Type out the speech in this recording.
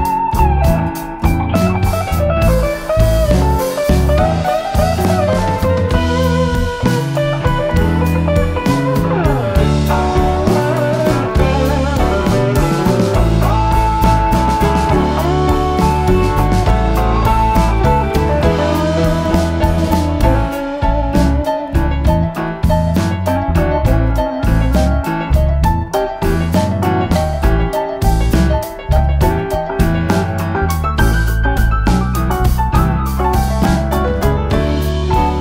(no speech)